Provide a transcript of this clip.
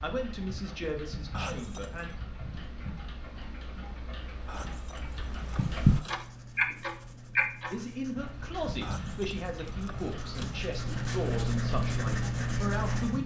I went to Mrs. Jervis's chamber and... Is it in her closet, where she has a few books and chests of drawers and such like, or out the window?